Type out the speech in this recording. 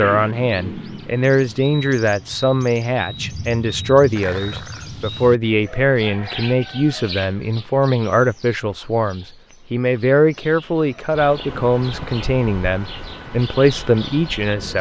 are on hand, and there is danger that some may hatch and destroy the others before the Aparian can make use of them in forming artificial swarms. He may very carefully cut out the combs containing them and place them each in a separate